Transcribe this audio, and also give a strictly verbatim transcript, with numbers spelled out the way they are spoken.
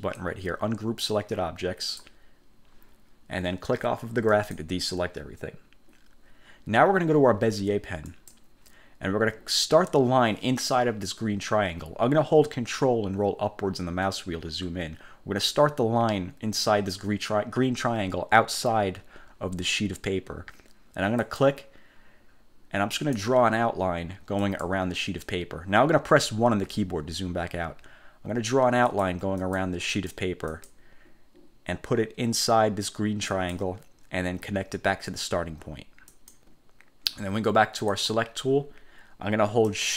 button right here, ungroup selected objects, and then click off of the graphic to deselect everything. Now we're going to go to our Bezier pen, and we're going to start the line inside of this green triangle. I'm going to hold Control and roll upwards on the mouse wheel to zoom in. We're going to start the line inside this green, tri green triangle outside of the sheet of paper. And I'm going to click, and I'm just going to draw an outline going around the sheet of paper. Now I'm going to press one on the keyboard to zoom back out. I'm going to draw an outline going around this sheet of paper and put it inside this green triangle and then connect it back to the starting point. And then we go back to our select tool. I'm going to hold